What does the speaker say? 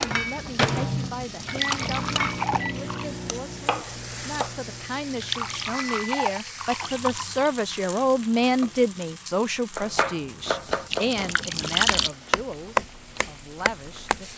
Will you let me take you by the hand, Governor?" he whispered hoarsely. "Not for the kindness you've shown me here, but for the service your old man did me." Social prestige, and in the matter of jewels, of lavish display.